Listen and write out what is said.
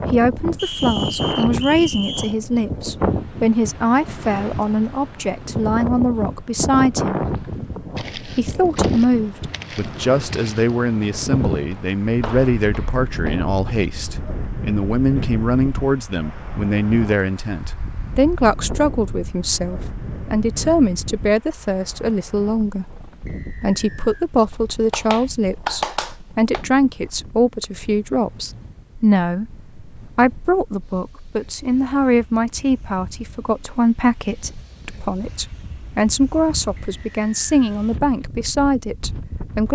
He opened the flask and was raising it to his lips, when his eye fell on an object lying on the rock beside him. He thought it moved. But just as they were in the assembly, they made ready their departure in all haste, and the women came running towards them when they knew their intent. Then Gluck struggled with himself, and determined to bear the thirst a little longer. And he put the bottle to the child's lips, and it drank it all but a few drops. "No, I brought the book, but in the hurry of my tea party forgot to unpack it," upon it, and some grasshoppers began singing on the bank beside it, and